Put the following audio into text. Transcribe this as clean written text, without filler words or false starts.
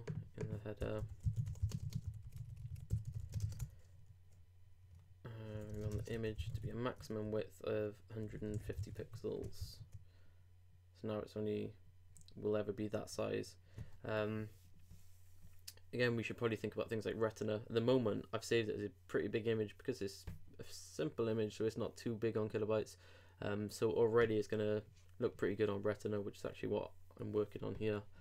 in the header. We want the image to be a maximum width of 150 pixels. So now it's only will ever be that size. Again, we should probably think about things like Retina. At the moment, I've saved it as a pretty big image because it's a simple image, so it's not too big on kilobytes. So already it's going to look pretty good on Retina, which is actually what I'm working on here.